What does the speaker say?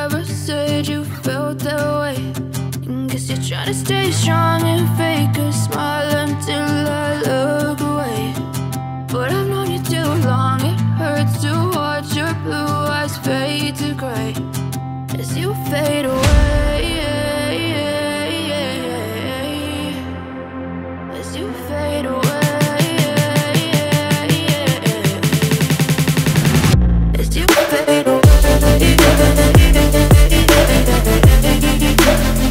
Ever said you felt that way? And guess you're trying to stay strong and fake a smile until I look away. But I've known you too long, it hurts to watch your blue eyes fade to gray as you fade away, as you fade away, as you fade away.